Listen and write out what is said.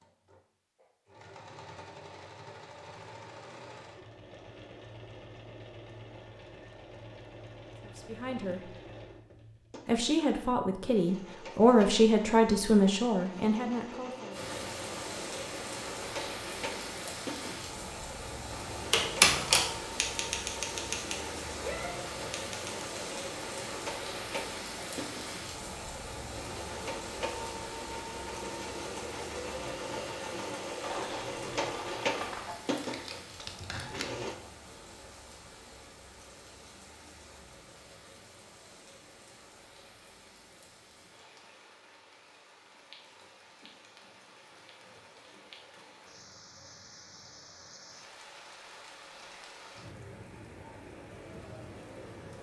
Behind her. If she had fought with Kitty, or if she had tried to swim ashore and had not called for